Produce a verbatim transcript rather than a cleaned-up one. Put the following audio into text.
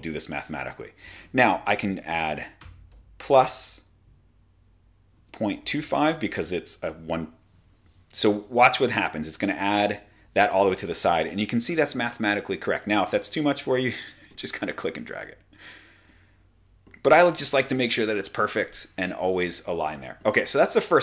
do this mathematically. Now I can add plus zero point two five because it's a one. So watch what happens. It's going to add that all the way to the side, and you can see that's mathematically correct. Now, if that's too much for you, just kind of click and drag it. But I just like to make sure that it's perfect and always align there. Okay, so that's the first